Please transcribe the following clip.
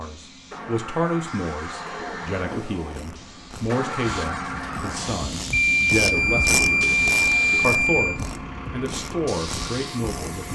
was Tardos Mors, Jeddak of Helium, Mors Kazan, his son, Jed of Lesser Helium, Carthoris, and a score of great nobles of